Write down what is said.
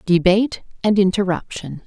Debate and interruption.